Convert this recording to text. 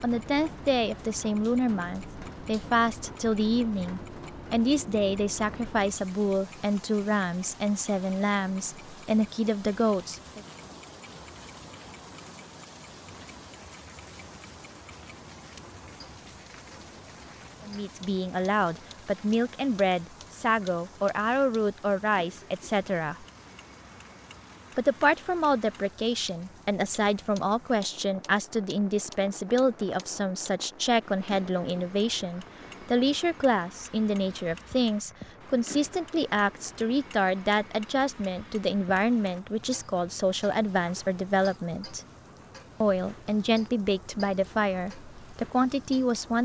On the 10th day of the same lunar month, they fast till the evening, and this day they sacrifice a bull and 2 rams and 7 lambs and a kid of the goats. Meats being allowed, but milk and bread, sago or arrowroot or rice, etc. But apart from all deprecation, and aside from all question as to the indispensability of some such check on headlong innovation, the leisure class, in the nature of things, consistently acts to retard that adjustment to the environment which is called social advance or development. Oil and gently baked by the fire. The quantity was 1